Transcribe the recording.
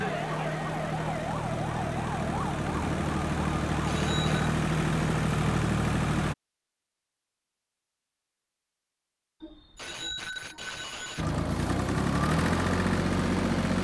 (no speech)